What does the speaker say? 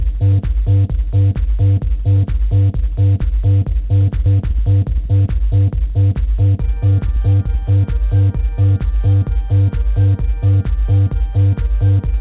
(no speech)